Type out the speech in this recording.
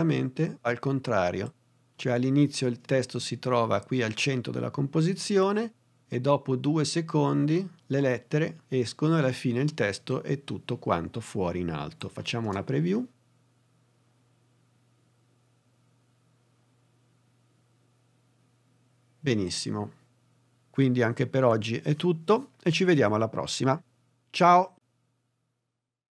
al contrario, cioè all'inizio il testo si trova qui al centro della composizione e dopo 2 secondi le lettere escono e alla fine il testo è tutto quanto fuori in alto. Facciamo una preview. Benissimo. Quindi anche per oggi è tutto e ci vediamo alla prossima. Ciao!